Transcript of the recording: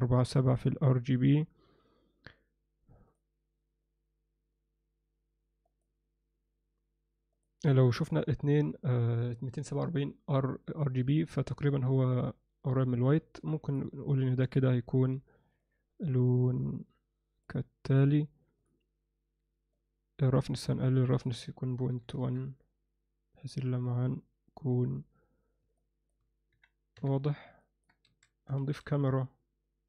4.7 في الRGB. لو شفنا الاتنين 247 RGB فتقريبا هو قريب من الوايت. ممكن نقول ان ده كده هيكون لون كالتالي. الرفنس هنقلل الرفنس يكون 0.1 بحيث اللمعان يكون واضح. هنضيف كاميرا